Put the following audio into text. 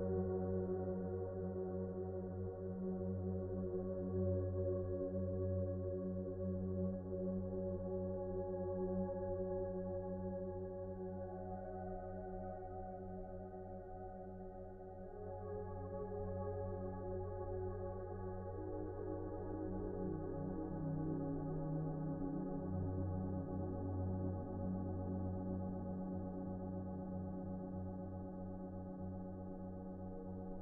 (no speech)